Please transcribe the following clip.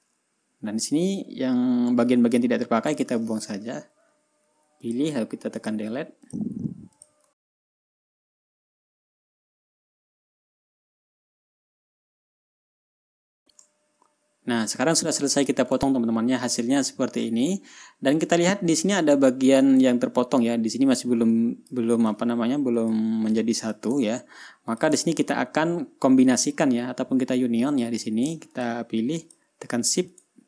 Dan di sini yang bagian-bagian tidak terpakai kita buang saja. Pilih lalu kita tekan delete. Nah, sekarang sudah selesai kita potong teman-temannya, hasilnya seperti ini. Dan kita lihat di sini ada bagian yang terpotong ya. Di sini masih belum menjadi satu ya. Maka di sini kita akan kombinasikan ya, ataupun kita union ya. Di sini kita pilih, tekan shift,